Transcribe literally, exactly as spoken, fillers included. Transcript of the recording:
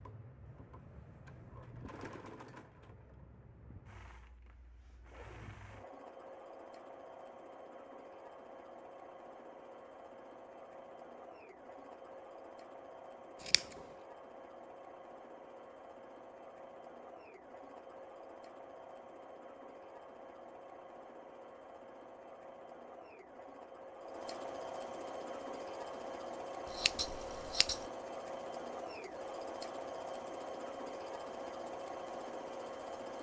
(no speech)